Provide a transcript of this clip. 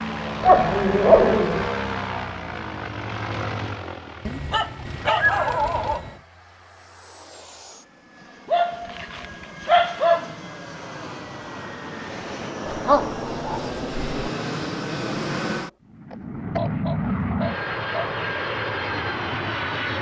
(no speech)